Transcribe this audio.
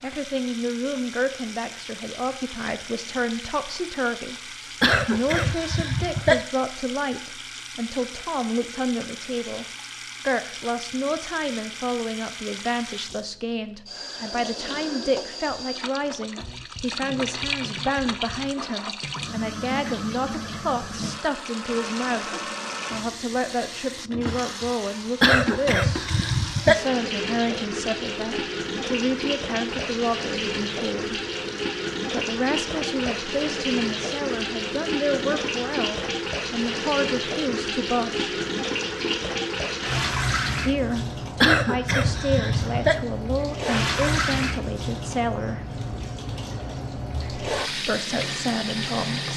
Everything in the room Girk and Baxter had occupied was turned topsy-turvy. No trace of Dick was brought to light until Tom looked under the table. Girk lost no time in following up the advantage thus gained, and by the time Dick felt like rising, he found his hands bound behind him and a gag of knotted cloth stuffed into his mouth. I'll have to let that trip to New York go and look into this. Senator Harrington settled back to read the account of the robbery had been told. But the rascals who had placed him in the cellar had done their work well, and the horde refused to budge. Here, 2 flights of stairs led to a low and ill-ventilated cellar. Burst out Sam and Tom,